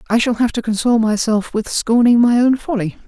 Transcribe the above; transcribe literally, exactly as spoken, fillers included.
I shall have to console myself with scorning my own folly.